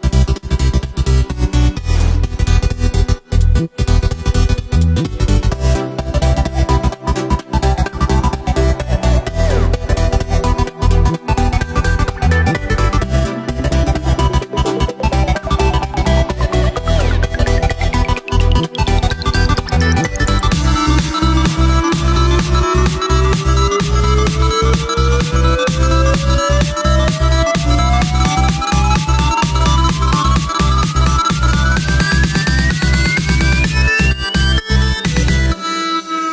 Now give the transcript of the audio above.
(no speech)